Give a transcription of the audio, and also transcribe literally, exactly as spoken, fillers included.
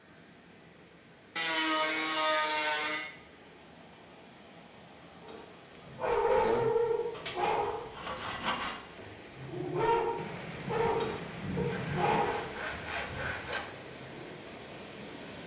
(no speech)